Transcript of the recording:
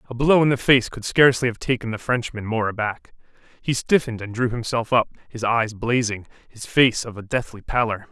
A blow in the face could scarcely have taken the Frenchman more aback. He stiffened and drew himself up, his eyes blazing, his face of a deathly pallor.